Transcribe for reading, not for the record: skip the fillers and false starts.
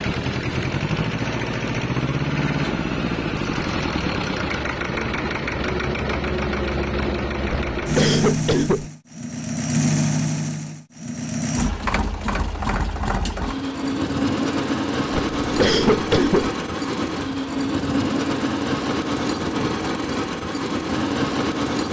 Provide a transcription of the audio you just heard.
(no speech)